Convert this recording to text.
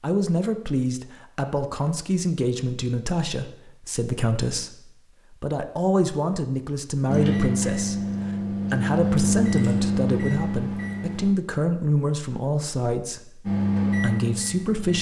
"I was never pleased at Bolkonsky's engagement to Natasha," said the Countess. "But I always wanted Nicholas to marry the princess, and had a presentiment that it would happen, expecting the current rumors from all sides, and gave superficial